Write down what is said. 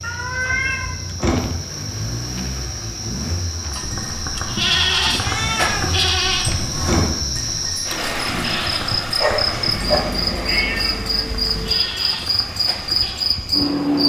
(no speech)